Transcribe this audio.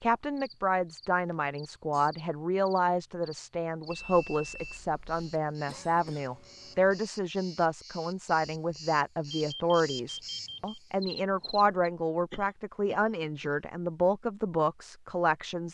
Captain McBride's dynamiting squad had realized that a stand was hopeless except on Van Ness Avenue, their decision thus coinciding with that of the authorities. And the inner quadrangle were practically uninjured, and the bulk of the books, collections,